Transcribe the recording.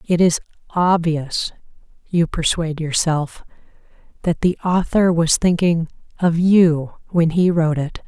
It is obvious, you persuade yourself, that the author was thinking of you when he wrote it.